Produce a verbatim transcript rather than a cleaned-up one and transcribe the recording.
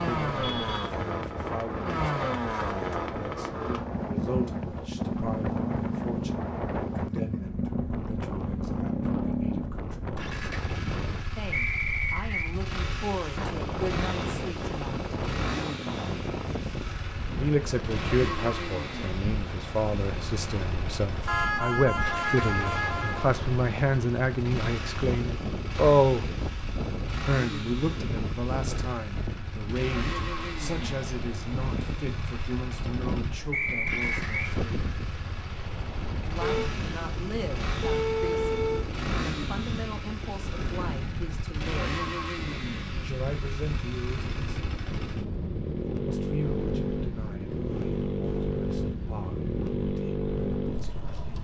result which deprived them of fortune and condemned them to perpetual exile from their native country. Hey, I am looking forward to a good night's sleep tonight. Felix had procured passports in the name of his father, sister, and himself. I wept bitterly, and clasping my hands in agony, I exclaimed, "Oh!" Ern, we looked at them for the last time. The rage, such as it is not fit for humans to know, choked our voice in our throat. Life cannot live without increasing. The fundamental impulse of life is to live. Shall I present to your Excellency the most feeble which you have denied, my ultimus? Ah, take.